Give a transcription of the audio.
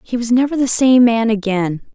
He was never the same man again.